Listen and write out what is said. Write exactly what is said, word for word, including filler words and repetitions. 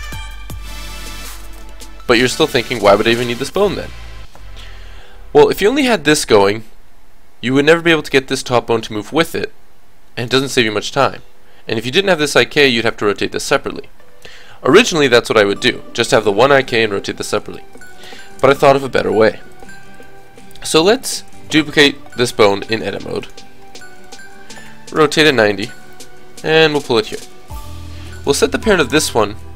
But you're still thinking, why would I even need this bone then? Well, if you only had this going, you would never be able to get this top bone to move with it, and it doesn't save you much time. And if you didn't have this I K, you'd have to rotate this separately. Originally, that's what I would do, just have the one I K and rotate this separately. But I thought of a better way. So let's duplicate this bone in edit mode, rotate it ninety, and we'll pull it here. We'll set the parent of this one